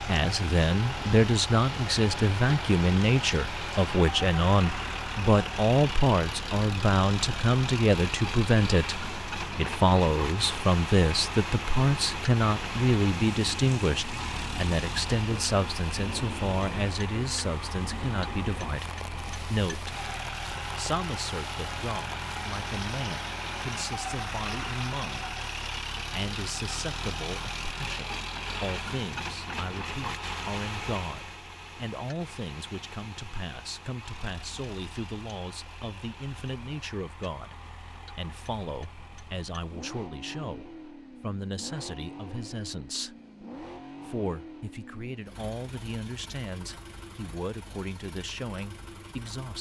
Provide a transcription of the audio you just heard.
As then, there does not exist a vacuum in nature, of which anon, but all parts are bound to come together to prevent it. It follows from this that the parts cannot really be distinguished, and that extended substance insofar as it is substance cannot be divided. Note: some assert that God, like a man, consists of body and mind, and is susceptible of passion. All things, I repeat, are in God, and all things which come to pass solely through the laws of the infinite nature of God, and follow, as I will shortly show, from the necessity of his essence. For if he created all that he understands, he would, according to this showing, exhaust